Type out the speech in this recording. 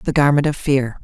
The Garment of Fear.